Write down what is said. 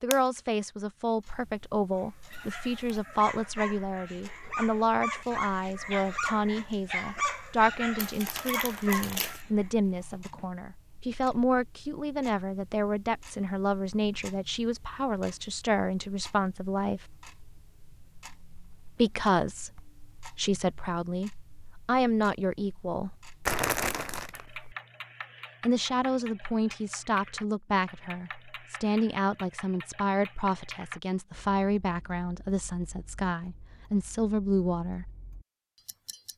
The girl's face was a full, perfect oval, with features of faultless regularity, and the large, full eyes were of tawny hazel, darkened into inscrutable gloom in the dimness of the corner. She felt more acutely than ever that there were depths in her lover's nature that she was powerless to stir into responsive life. "Because," she said proudly, "I am not your equal." In the shadows of the point he stopped to look back at her, standing out like some inspired prophetess against the fiery background of the sunset sky and silver blue water.